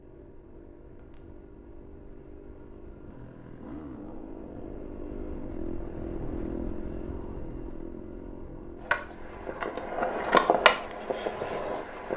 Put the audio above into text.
(no speech)